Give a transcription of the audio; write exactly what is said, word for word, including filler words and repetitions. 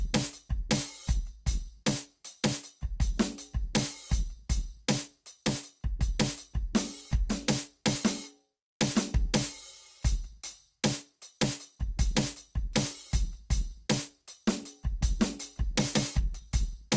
(no speech)